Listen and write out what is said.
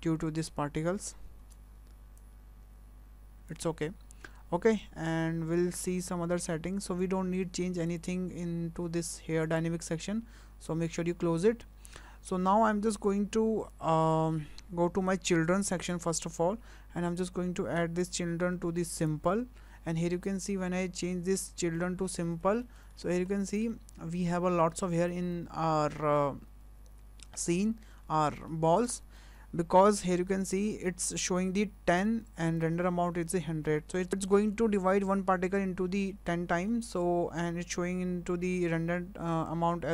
due to these particles. It's okay. And we'll see some other settings. So we don't need change anything into this hair dynamic section, so make sure you close it. So now I'm just going to go to my children section first of all, and I'm just going to add this children to the simple. And here you can see when I change this children to simple, so here you can see we have a lots of hair in our scene, our balls, because here you can see it's showing the 10 and render amount is 100. So it's going to divide one particle into the 10 times, so and it's showing into the rendered amount as